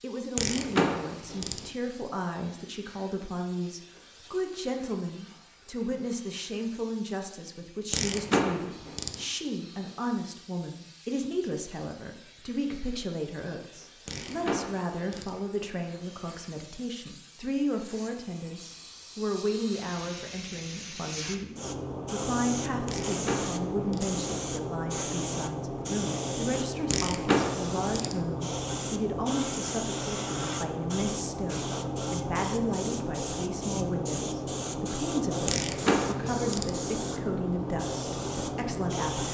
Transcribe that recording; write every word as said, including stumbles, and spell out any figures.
It was in a weeping voice and tearful eyes that she called upon these good gentlemen to witness the shameful injustice with which she was treated, she, an honest woman. It is needless, however, to recapitulate her oaths. Let us rather follow the train of Lecoq's meditation. Three or four attendants, who were awaiting the hour for entering upon their duties, reclined half asleep upon the wooden benches that lined three sides of the room. The registrar's office was a large room, heated almost to suffocation by an immense stove, and badly lighted by three small windows, the panes of which were covered with a thick coating of dust. Excellent appetite